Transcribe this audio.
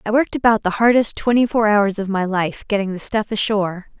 I worked about the hardest 24 hours of my life getting the stuff ashore.